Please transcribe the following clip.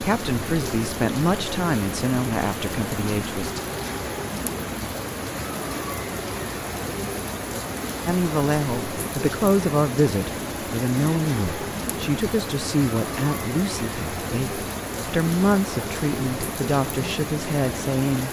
Captain Frisbee spent much time in Sonoma after Company H was Annie Vallejo, at the close of our visit, with a knowing look, she took us to see what Aunt Lucy had baked. After months of treatment, the doctor shook his head, saying,